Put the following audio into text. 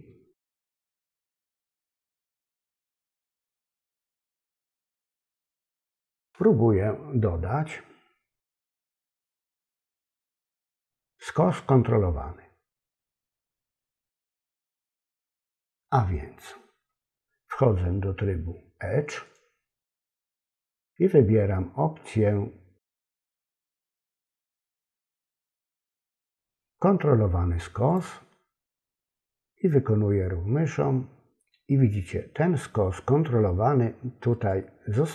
Próbuję dodać skos kontrolowany. A więc wchodzę do trybu Edge i wybieram opcję kontrolowany skos i wykonuję ruch myszą i widzicie, ten skos kontrolowany tutaj został